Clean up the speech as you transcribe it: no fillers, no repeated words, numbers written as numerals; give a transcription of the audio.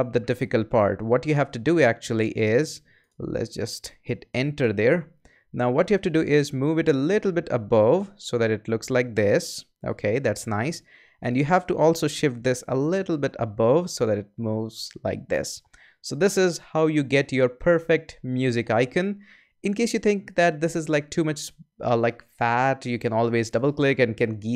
the difficult part. What you have to do actually is, let's just hit enter there. Now what you have to do is move it a little bit above so that it looks like this. Okay, that's nice. And you have to also shift this a little bit above so that it moves like this. So this is how you get your perfect music icon. In case you think that this is like too much like fat, you can always double click and can